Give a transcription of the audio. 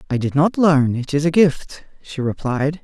"I did not learn. It is a gift," she replied.